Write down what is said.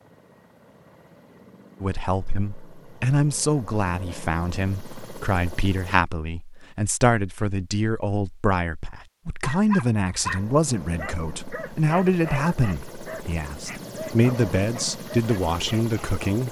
would help him. And I'm so glad he found him, cried Peter happily, and started for the dear old briar patch. What kind of an accident was it, Redcoat? And how did it happen? He asked. Made the beds, did the washing, the cooking,